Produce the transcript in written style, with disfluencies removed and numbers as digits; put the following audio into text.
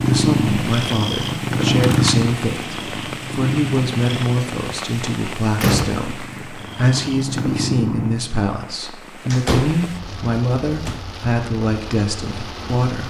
Philip, my father, shared the same fate, for he was metamorphosed into a black stone, as he is to be seen in this palace. And the queen, my mother, had the like destiny. Water